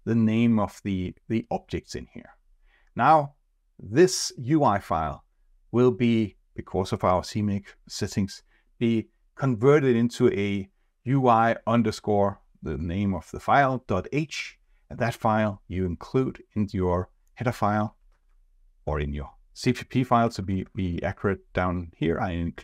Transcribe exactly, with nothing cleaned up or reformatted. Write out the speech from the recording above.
the name of the, the objects in here. Now, this U I file will be, because of our C M Y K settings, be converted into a U I underscore the name of the file .h, and that file you include in your header file or in your C P P file to be, be accurate down here. I include